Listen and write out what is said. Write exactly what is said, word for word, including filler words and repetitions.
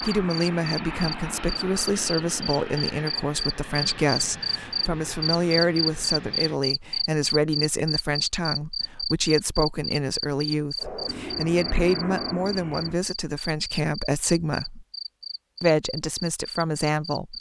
Peter Malema had become conspicuously serviceable in the intercourse with the French guests, from his familiarity with southern Italy and his readiness in the French tongue, which he had spoken in his early youth, and he had paid more than one visit to the French camp at Sigma, and dismissed it from his anvil.